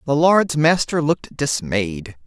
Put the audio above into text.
The Lord's master looked dismayed.